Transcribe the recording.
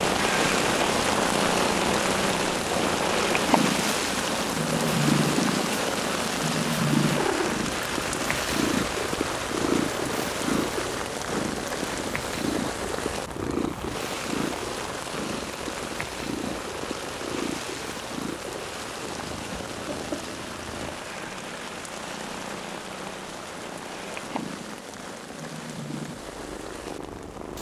(no speech)